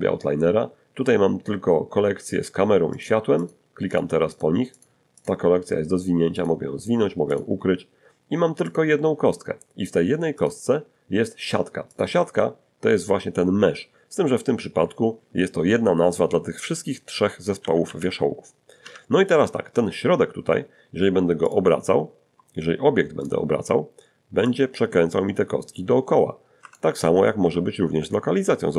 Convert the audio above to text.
Outlinera. Tutaj mam tylko kolekcję z kamerą i światłem. Klikam teraz po nich. Ta kolekcja jest do zwinięcia, mogę ją zwinąć, mogę ją ukryć. I mam tylko jedną kostkę. I w tej jednej kostce jest siatka. Ta siatka to jest właśnie ten mesh. Z tym, że w tym przypadku jest to jedna nazwa dla tych wszystkich 3 zespołów wierzchołków. No i teraz tak, ten środek tutaj, jeżeli będę go obracał, jeżeli obiekt będę obracał, będzie przekręcał mi te kostki dookoła. Tak samo jak może być również z lokalizacją.